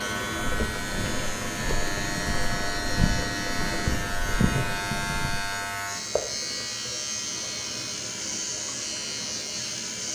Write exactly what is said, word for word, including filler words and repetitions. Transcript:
(no speech)